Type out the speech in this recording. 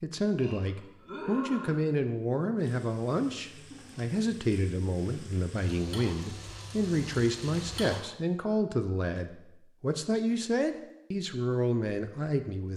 It sounded like, "Won't you come in and warm and have a lunch?" I hesitated a moment in the biting wind, and retraced my steps and called to the lad. "What's that you said?" These rural men eyed me with